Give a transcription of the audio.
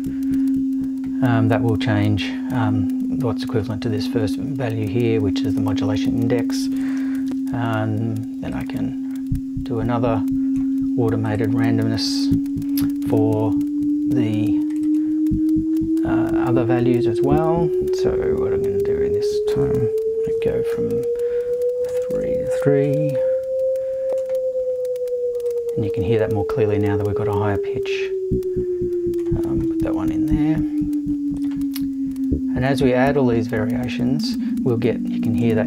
That will change what's equivalent to this first value here, which is the modulation index. Then I can do another automated randomness for the other values as well. So what I'm going to do this time, I go from 3 to 3, and you can hear that more clearly now that we've got a higher pitch. Put that one in there, and as we add all these variations, we'll get, you can hear that